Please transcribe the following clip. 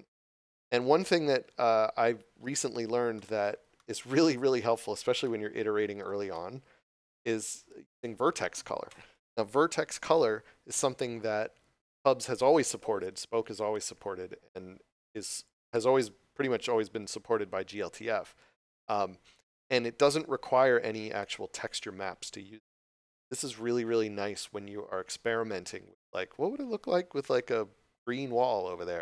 And one thing that I've recently learned that is really, really helpful, especially when you're iterating early on, is using vertex color. Now, vertex color is something that Hubs has always supported, Spoke has always supported, and has pretty much always been supported by GLTF. And it doesn't require any actual texture maps to use. This is really, really nice when you are experimenting with, like, what would it look like with like a green wall over there?